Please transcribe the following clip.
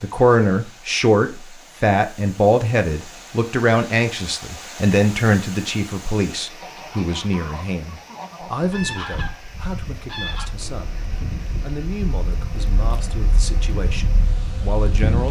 The coroner, short, fat, and bald-headed, looked around anxiously and then turned to the chief of police, who was near at hand. Ivan's widow had recognized her son, and the new monarch was master of the situation, while a general